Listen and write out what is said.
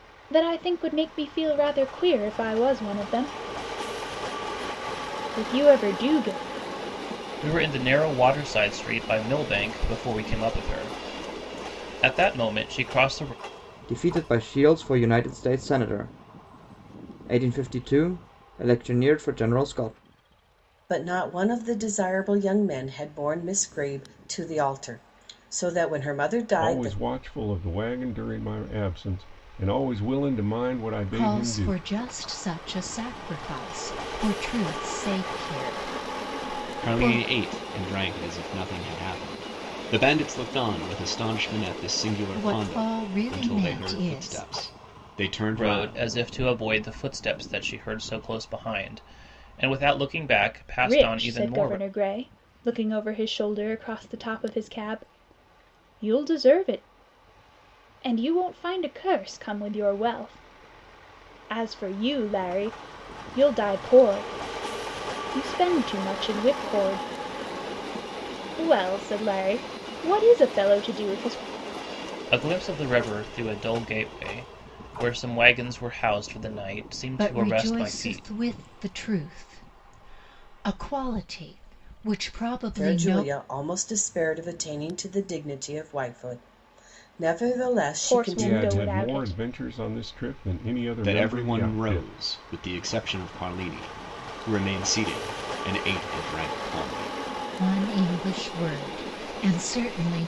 that I think would make me feel rather queer if I was one of them. If you ever do go... We were in the narrow waterside street by Millbank before we came up with her. At that moment, she crossed the... Defeated by Shields for United States Senator. 1852, electioneered for General Scott. But not one of the desirable young men had borne Miss Greeb to the altar, so that when her mother died... Always watchful of the wagon during my absence, and always willing to mind what I bade him do. Calls for just such a sacrifice, for truth's sake here. Carlini ate and drank as if nothing had happened. The bandits looked on with astonishment at this singular conduct until they heard footsteps. They turned round as if to avoid the footsteps that she heard so close behind, and without looking back, passed on even more. Governor Gray, looking over his shoulder across the top of his cab. You'll deserve it, and you won't find a curse come with your wealth. As for you, Larry, you'll die poor. You spend too much in whipcord. Well, said Larry, what is a fellow to do with his... A glimpse of the river through a dull gateway, where some wagons were housed for the night, seemed to arrest my feet. But with the truth, a quality which probably... Fair Julia almost despaired of attaining to the dignity of wifehood. Nevertheless, she continued. He had more adventures on this trip than any other. That everyone rose, with the exception of Carlini, who remained seated and ate and drank calmly. One English word, and certainly